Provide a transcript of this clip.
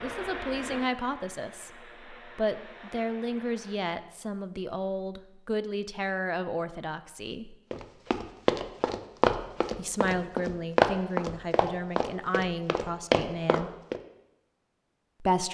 This is a pleasing hypothesis, but there lingers yet some of the old, goodly terror of orthodoxy. He smiled grimly, fingering the hypodermic and eyeing the prostrate man. Best